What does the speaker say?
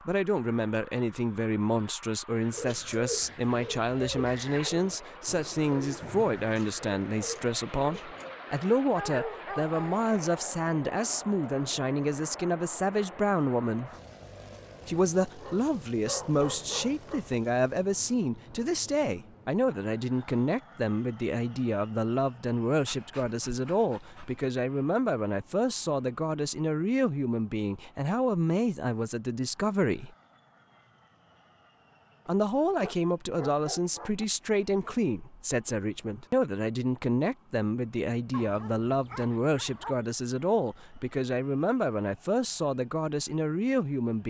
but I don't remember anything very monstrous or incestuous in my childish imaginations. Such things as Freud, I understand, lays stress upon. At low water, there were miles of sand as smooth and shining as the skin of a savage brown woman. She was the loveliest, most shapely thing I have ever seen. To this day, I know that I didn't connect them with the idea of the loved and worshipped goddesses at all, because I remember when I first saw the goddess in a real human being, and how amazed I was at the discovery. On the whole, I came up to adolescence pretty straight and clean, said Sir Richmond. I know that I didn't connect them with the idea of the loved and worshipped goddesses at all, because I remember when I first saw the goddess in a real human being,